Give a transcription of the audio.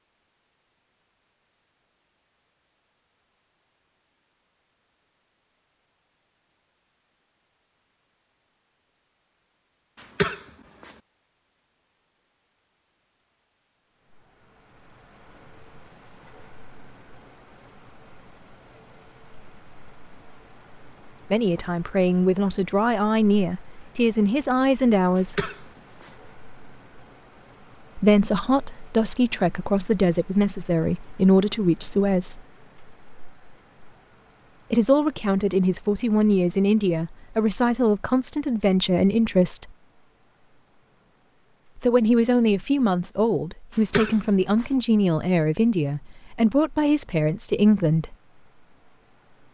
Many a time praying with not a dry eye near, tears in his eyes and ours. Thence a hot, dusky trek across the desert was necessary in order to reach Suez. It is all recounted in his 41 years in India, a recital of constant adventure and interest. That when he was only a few months old, he was taken from the uncongenial air of India and brought by his parents to England.